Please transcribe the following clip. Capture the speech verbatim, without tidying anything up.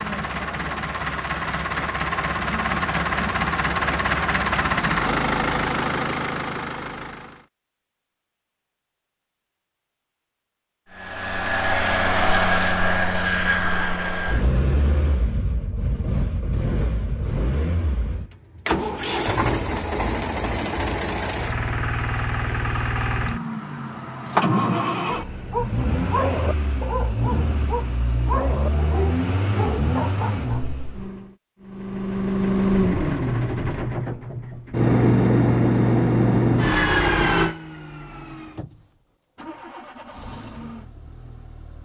(no speech)